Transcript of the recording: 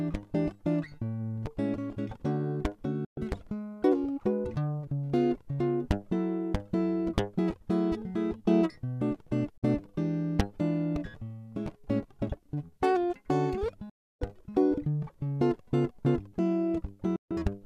(no speech)